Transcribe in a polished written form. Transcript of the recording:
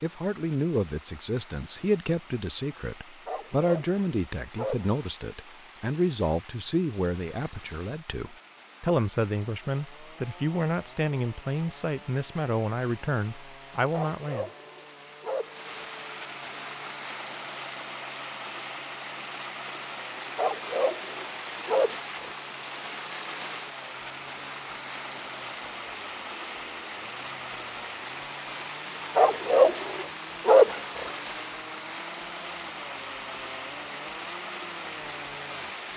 If Hartley knew of its existence, he had kept it a secret, but our German detective had noticed it, and resolved to see where the aperture led to. "Tell him," said the Englishman, "that if you are not standing in plain sight in this meadow when I return, I will not land."